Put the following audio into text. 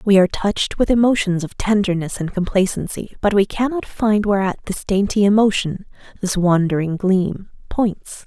We are touched with emotions of tenderness and complacency, but we cannot find whereat this dainty emotion, this wandering gleam, points.